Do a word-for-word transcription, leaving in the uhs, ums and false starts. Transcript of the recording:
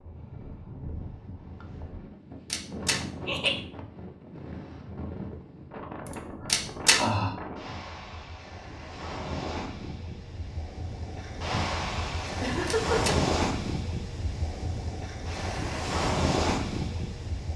(no speech)